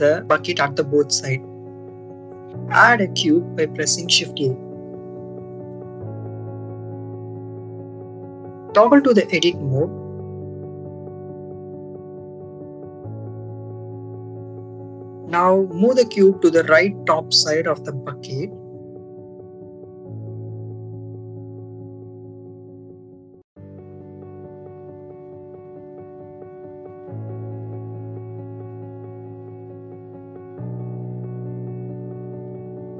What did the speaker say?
the bucket at the both sides. Add a cube by pressing Shift A. Toggle to the edit mode. Now move the cube to the right top side of the bucket.